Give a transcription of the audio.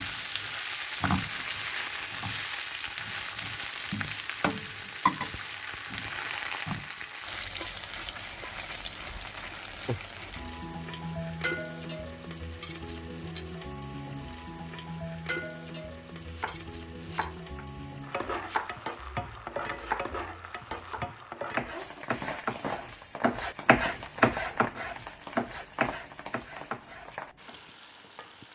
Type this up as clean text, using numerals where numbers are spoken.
(no speech)